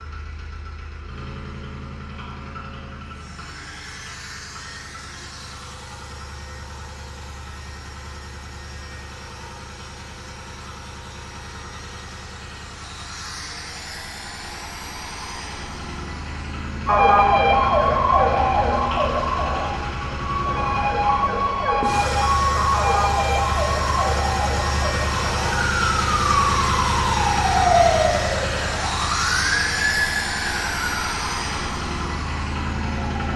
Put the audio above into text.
(no speech)